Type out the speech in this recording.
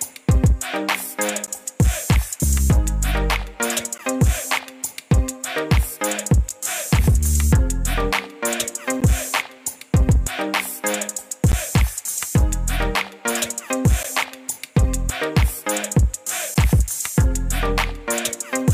(no speech)